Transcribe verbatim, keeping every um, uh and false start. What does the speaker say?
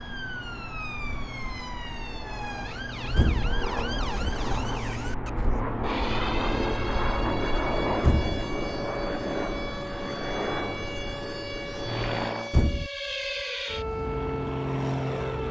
(no speech)